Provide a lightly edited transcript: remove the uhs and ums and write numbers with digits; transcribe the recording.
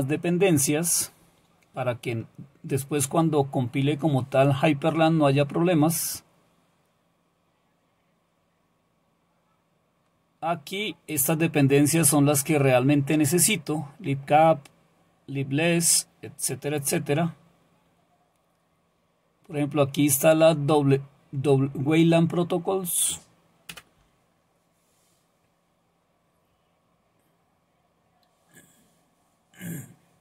dependencias para que después cuando compile como tal Hyprland no haya problemas. Aquí estas dependencias son las que realmente necesito, libcap, libless, etcétera, etcétera. Por ejemplo, aquí está la Wayland Protocols.